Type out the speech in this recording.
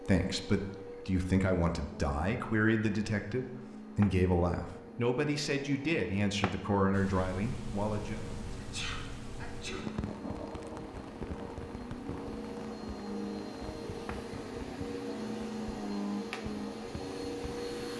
Thanks, but do you think I want to die? Queried the detective, and gave a laugh. Nobody said you did, answered the coroner dryly, while a